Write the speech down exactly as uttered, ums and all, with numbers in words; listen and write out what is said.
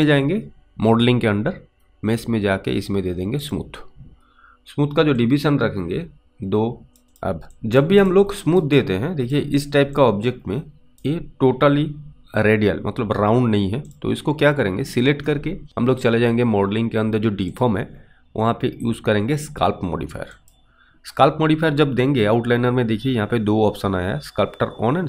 जाएंगे मॉडलिंग के under, mesh में जाके इसमें दे देंगे स्मूथ। स्मूथ का जो डिवीजन रखेंगे दो। अब जब भी हम लोग स्मूथ देते हैं, देखिए इस टाइप का ऑब्जेक्ट में ये टोटली रेडियल मतलब राउंड नहीं है, तो इसको क्या करेंगे सिलेक्ट करके हम लोग चले जाएंगे मॉडलिंग के अंदर जो डिफॉर्म है वहाँ पे यूज़ करेंगे स्कल्प मॉडिफायर। स्कल्प मॉडिफायर जब देंगे आउटलाइनर में, देखिए यहाँ पे दो ऑप्शन आया है, स्कल्प्टर ऑन एंड